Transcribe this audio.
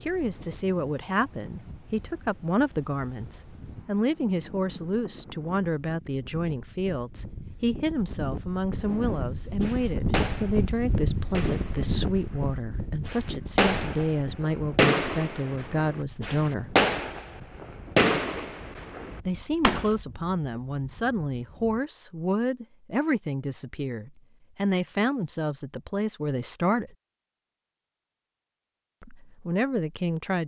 Curious to see what would happen, he took up one of the garments, and leaving his horse loose to wander about the adjoining fields, he hid himself among some willows and waited. So they drank this sweet water, and such it seemed to be as might well be expected where God was the donor. They seemed close upon them when suddenly horse, wood, everything disappeared, and they found themselves at the place where they started. Whenever the king tried